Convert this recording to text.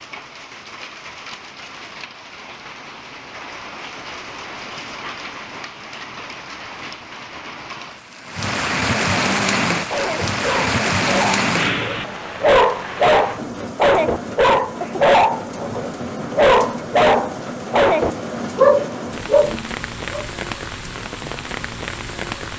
(no speech)